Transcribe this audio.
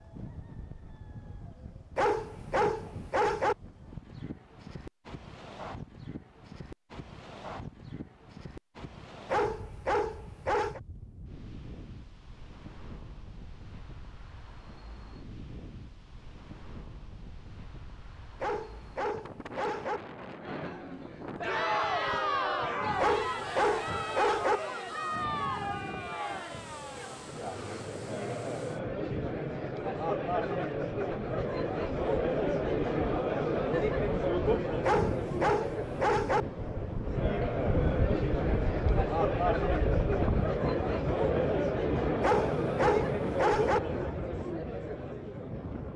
(no speech)